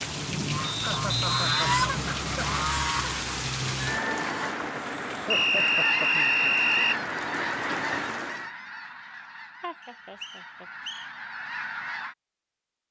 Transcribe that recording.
(no speech)